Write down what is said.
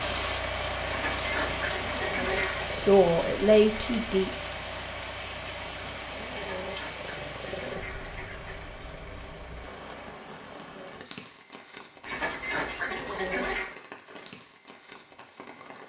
So it lay too deep.